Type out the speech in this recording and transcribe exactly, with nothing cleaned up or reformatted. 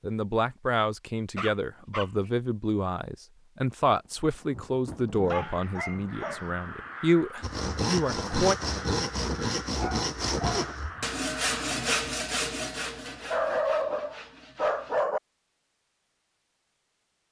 Then the black brows came together above the vivid blue eyes, and thought swiftly closed the door upon his immediate surroundings. You... you are quite...